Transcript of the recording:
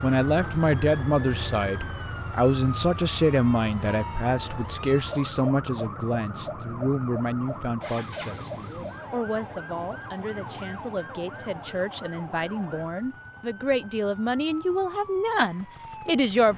When I left my dead mother's side, I was in such a state of mind that I passed with scarcely so much as a glance the room where my newfound father sat sleeping. Or was the vault under the chancel of Gateshead Church an inviting bourne? "A great deal of money, and you will have none. It is your